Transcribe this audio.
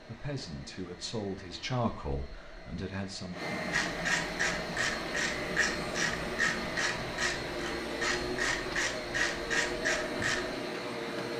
a peasant who had sold his charcoal and had had some...